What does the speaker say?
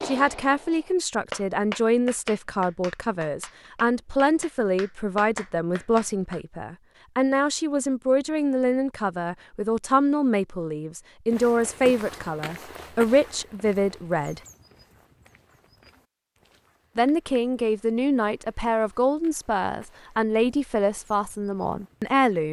She had carefully constructed and joined the stiff cardboard covers, and plentifully provided them with blotting paper. And now she was embroidering the linen cover with autumnal maple leaves in Dora's favourite colour, a rich, vivid red. Then the king gave the new knight a pair of golden spurs, and Lady Phyllis fastened them on, an heirloom.